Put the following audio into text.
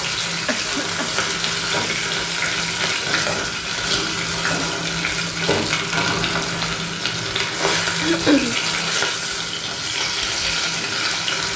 (no speech)